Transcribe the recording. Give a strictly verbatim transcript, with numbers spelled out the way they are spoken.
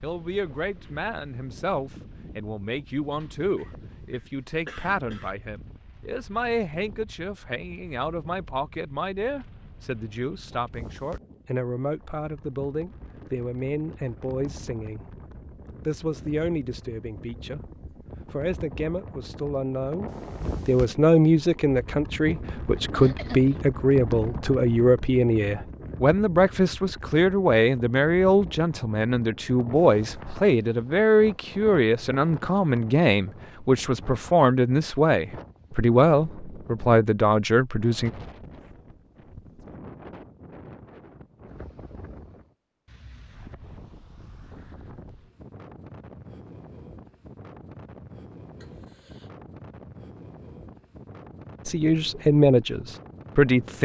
He'll be a great man himself, and will make you one too, if you take pattern by him. Is my handkerchief hanging out of my pocket, my dear?" said the Jew, stopping short. In a remote part of the building there were men and boys singing. This was the only disturbing feature, for as the gamut was still unknown, there was no music in the country which could be agreeable to a European ear. When the breakfast was cleared away, the merry old gentleman and the two boys played at a very curious and uncommon game, which was performed in this way. "Pretty well," replied the Dodger, producing and managers. "Pretty